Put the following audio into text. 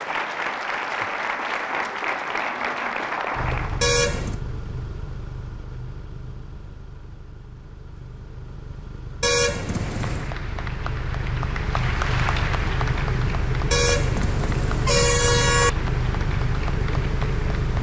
(no speech)